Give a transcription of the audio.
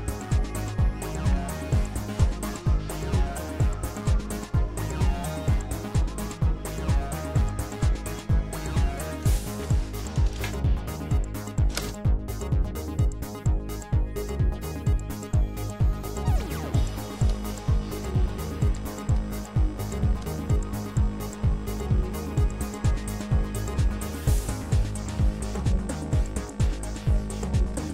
(no speech)